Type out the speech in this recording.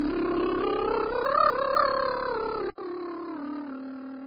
(no speech)